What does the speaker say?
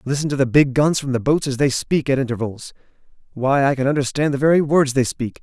Listen to the big guns from the boats as they speak at intervals. Why, I can understand the very words they speak.